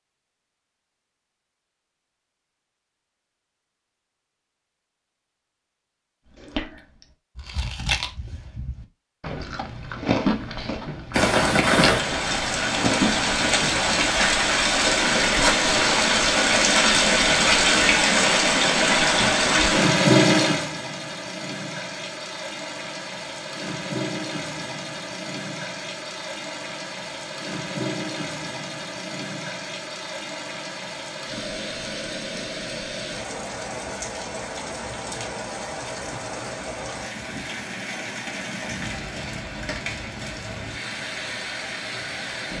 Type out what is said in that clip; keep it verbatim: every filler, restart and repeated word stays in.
(no speech)